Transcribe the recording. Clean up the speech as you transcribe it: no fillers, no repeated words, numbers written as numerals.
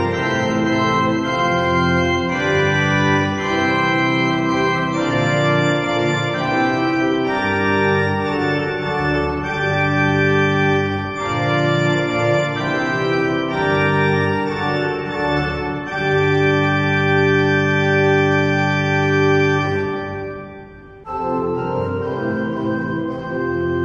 (no speech)